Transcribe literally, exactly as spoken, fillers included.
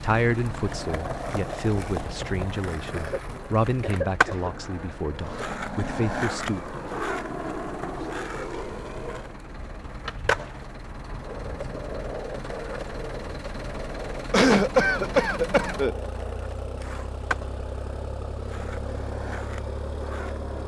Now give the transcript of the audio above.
Tired and footsore, yet filled with a strange elation, Robin came back to Locksley before dawn, with faithful Stuart.